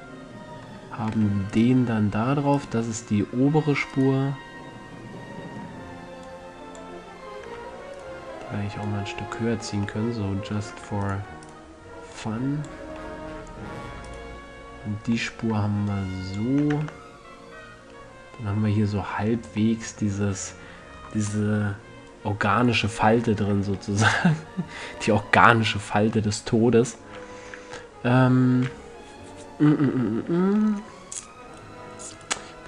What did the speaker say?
Haben den dann da drauf. Das ist die obere Spur. Die eigentlich auch mal ein Stück höher ziehen können. So, just for fun. Und die Spur haben wir so. Dann haben wir hier so halbwegs diese organische Falte drin sozusagen. Die organische Falte des Todes.